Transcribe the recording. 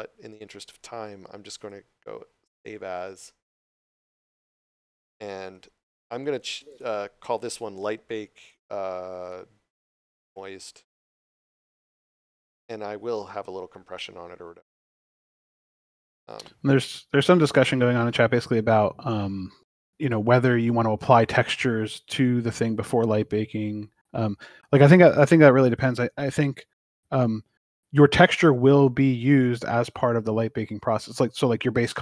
but in the interest of time, I'm just going to go save as. And I'm going to call this one light bake moist. And I will have a little compression on it or whatever. There's some discussion going on in chat basically about whether you want to apply textures to the thing before light baking. I think that really depends. I think your texture will be used as part of the light baking process. Like your base